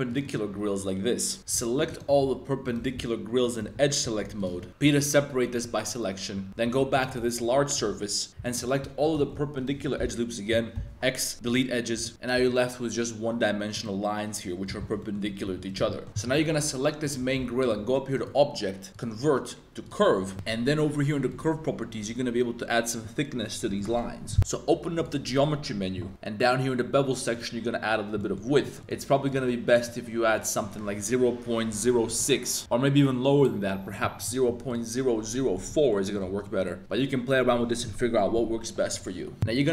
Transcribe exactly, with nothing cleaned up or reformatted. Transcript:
perpendicular grills like this. Select all the perpendicular grills in edge select mode. P to separate this by selection. Then go back to this large surface and select all of the perpendicular edge loops again. X, delete edges, and now you're left with just one-dimensional lines here which are perpendicular to each other. So now you're gonna select this main grill and go up here to Object, Convert to Curve, and then over here in the curve properties you're gonna be able to add some thickness to these lines. So open up the geometry menu, and down here in the bevel section you're gonna add a little bit of width. It's probably gonna be best if you add something like zero point zero six, or maybe even lower than that, perhaps zero point zero zero four is gonna work better. But you can play around with this and figure out what works best for you. Now you're gonna